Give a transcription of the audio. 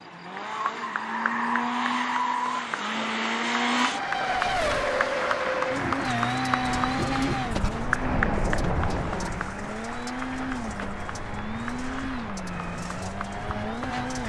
(no speech)